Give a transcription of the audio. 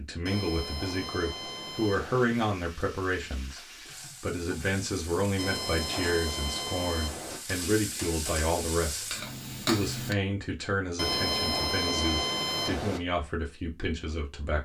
to mingle with the busy group, who were hurrying on their preparations, but his advances were only met by jeers and scorn, and ridiculed by all the rest. He was fain to turn his attention to Ben Zoof, to whom he offered a few pinches of tobacco.